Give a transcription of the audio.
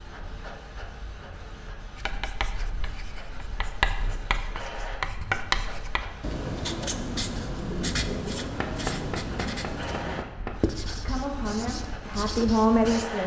Come upon them, happy home at Easter.